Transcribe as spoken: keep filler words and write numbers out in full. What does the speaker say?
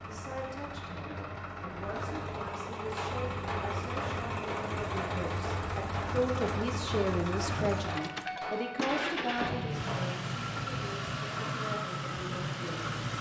The side touched him. It was in case he was shaken by so strong a number of others at the thought of his share in this tragedy, that he cast about in his brain, seeking a means to put an end to the ordeal.